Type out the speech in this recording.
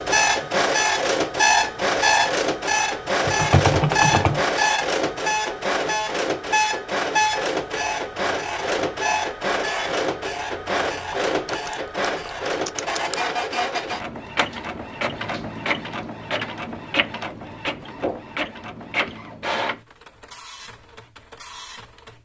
(no speech)